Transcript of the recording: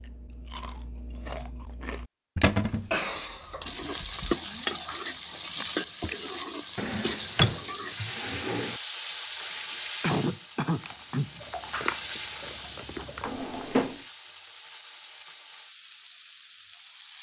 (no speech)